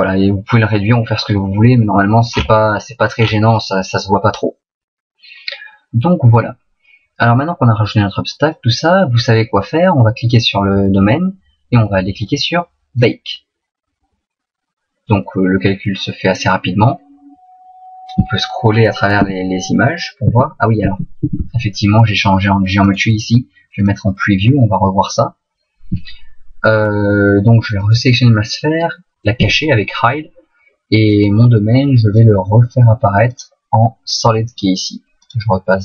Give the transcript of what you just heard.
Voilà, et vous pouvez le réduire ou faire ce que vous voulez, mais normalement c'est pas très gênant, ça se voit pas trop. Donc voilà. Alors maintenant qu'on a rajouté notre obstacle, tout ça, vous savez quoi faire. On va cliquer sur le domaine et on va aller cliquer sur Bake. Donc le calcul se fait assez rapidement. On peut scroller à travers les images pour voir. Ah oui, alors effectivement j'ai changé en Geometry ici. Je vais mettre en Preview, on va revoir ça. Donc je vais resélectionner ma sphère, la cacher avec Hide, et mon domaine je vais le refaire apparaître en Solid qui est ici. Je repasse